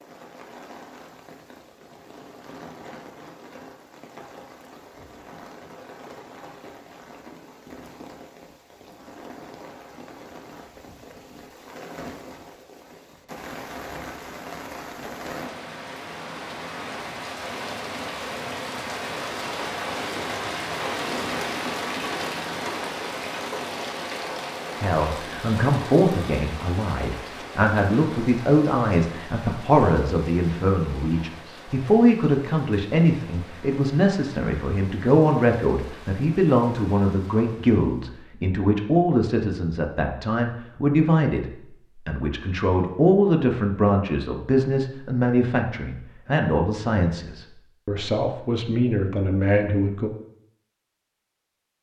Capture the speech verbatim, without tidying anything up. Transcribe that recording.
Hell, and come forth again alive, and had looked with his own eyes at the horrors of the infernal regions. Before he could accomplish anything, it was necessary for him to go on record that he belonged to one of the great guilds, into which all the citizens at that time were divided, and which controlled all the different branches of business and manufacturing, and all the sciences. Yourself was meaner than a man who would go